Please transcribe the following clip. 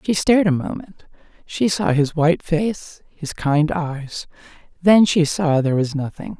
He stared a moment. She saw his white face, his kind eyes. Then she saw there was nothing.